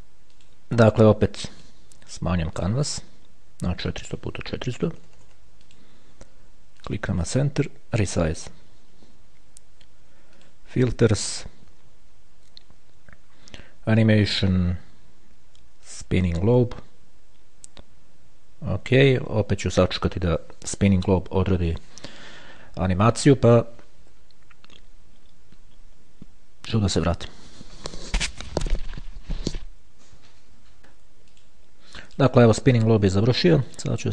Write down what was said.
Dakle, opet smanjam kanvas na 400 x 400. Klikam na center, resize. Filters, animation, spinning globe. Ok, opet ću sačekati da spinning globe odradi animaciju, pa ću da se vratim. Dakle, evo spinning globe je završio, sada ću